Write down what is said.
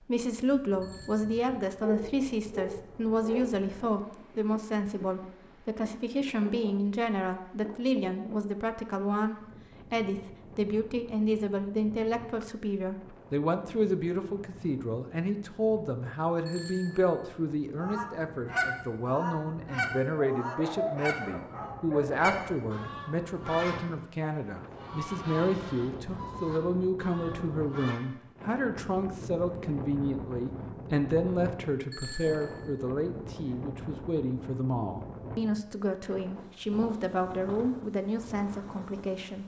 Mrs. Ludlow was the eldest of the three sisters and was usually thought the most sensible, the classification being in general that Lillian was the practical one, Edith the beauty and Isabel the intellectual superior. They went through the beautiful cathedral, and he told them how it had been built through the earnest efforts of the well-known and venerated Bishop Medley, who was afterward Metropolitan of Canada. Mrs. Merrithew took the little newcomer to her room, had her trunk settled conveniently, and then left her to prepare for the late tea which was waiting for them all. To go to him, she moved about the room with a new sense of complication.